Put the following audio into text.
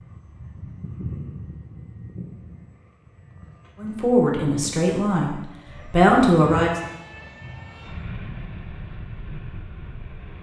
Going forward in a straight line, bound to a right.